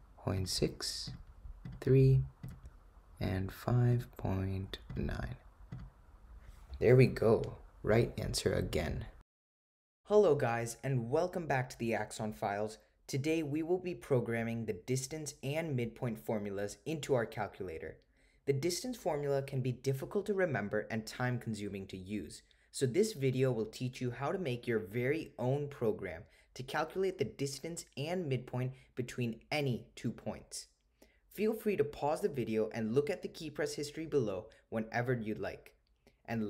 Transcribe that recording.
0.63, and 5.9. There we go. Right answer again. Hello guys, and welcome back to the Axon Files. Today we will be programming the distance and midpoint formulas into our calculator. The distance formula can be difficult to remember and time-consuming to use, so this video will teach you how to make your very own program to calculate the distance and midpoint between any 2 points. Feel free to pause the video and look at the key press history below whenever you'd like. And